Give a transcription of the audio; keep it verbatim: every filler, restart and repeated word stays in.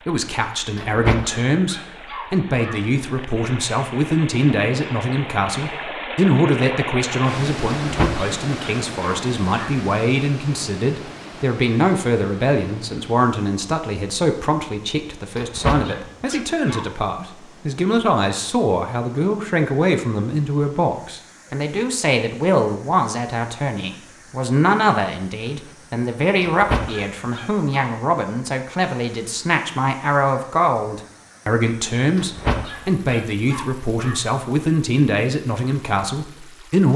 It was couched in arrogant terms and bade the youth report himself within ten days at Nottingham Castle in order that the question of his appointment to a post in the King's Foresters might be weighed and considered. There had been no further rebellion since Warrenton and Stuteley had so promptly checked the first sign of it. As he turned to depart, his gimlet eyes saw how the girl shrank away from them into her box. And they do say that Will was at our tourney, was none other, indeed, than the very Roughbeard from whom young Robin so cleverly did snatch my arrow of gold. Arrogant terms, and bade the youth report himself within ten days at Nottingham Castle